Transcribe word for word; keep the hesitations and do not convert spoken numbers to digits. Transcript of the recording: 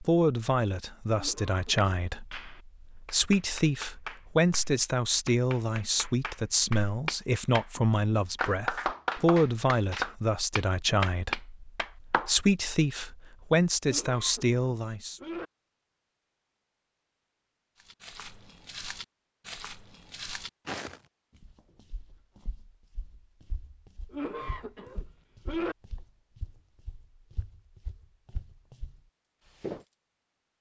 Forward violet, thus did I chide. Sweet thief, whence didst thou steal thy sweet that smells, if not from my love's breath? Forward violet, thus did I chide. Sweet thief, whence didst thou steal thy